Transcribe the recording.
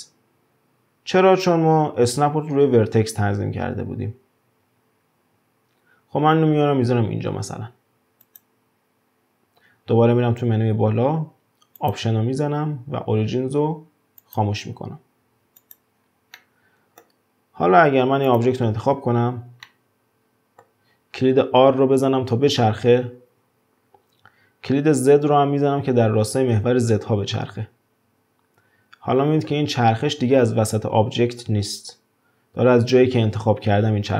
چرا؟ چون ما اسنپ رو روی ورتکس تنظیم کرده بودیم. خب من اینو میارم میذارم اینجا مثلا. دوباره میرم تو منوی بالا، آپشن رو میزنم و اوریجینز رو خاموش میکنم. حالا اگر من این آبجکت رو انتخاب کنم، کلید R رو بزنم تا بچرخه، کلید Z رو هم میزنم که در راستای محور Z ها بچرخه. حالا میبینید که این چرخش دیگه از وسط آبجکت نیست، داره از جایی که انتخاب کردم این چرخش